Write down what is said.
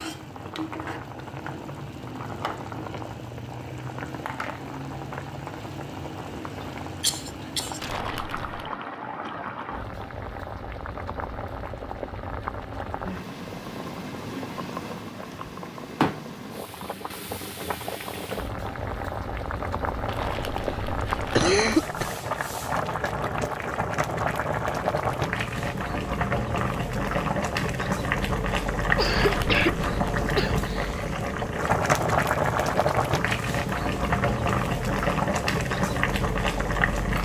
(no speech)